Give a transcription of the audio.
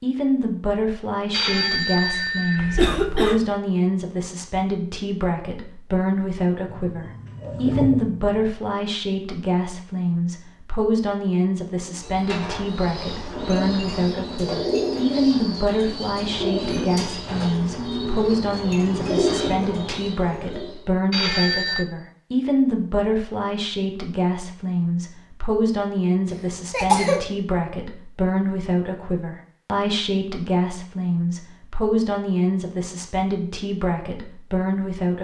Even the butterfly-shaped gas flames posed on the ends of the suspended T-bracket burned without a quiver. Even the butterfly-shaped gas flames posed on the ends of the suspended T-bracket burned without a quiver. Even the butterfly-shaped gas flames posed on the ends of the suspended T-bracket burned without a quiver. Even the butterfly-shaped gas flames posed on the ends of the suspended T-bracket burned without a quiver. Butterfly-shaped gas flames posed on the ends of the suspended T-bracket burned without a